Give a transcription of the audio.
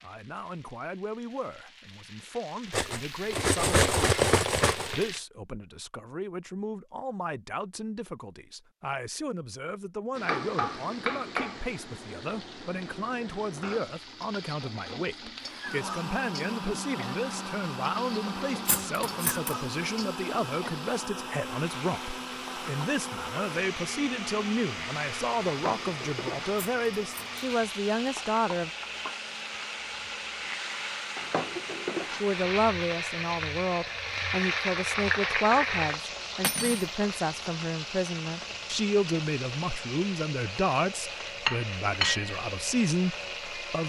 I now inquired where we were, and was informed in the Great Southern. This opened a discovery which removed all my doubts and difficulties. I soon observed that the one I rode upon could not keep pace with the other, but inclined towards the earth on account of my weight. Its companion, perceiving this, turned round and placed itself in such a position that the other could rest its head on its rump. In this manner they proceeded till noon, when I saw the Rock of Gibraltar very distant. She was the youngest daughter of... who were the loveliest in all the world, and he killed a snake with 12 heads, and freed the princess from her imprisonment. Shields are made of mushrooms, and their darts, when radishes are out of season, of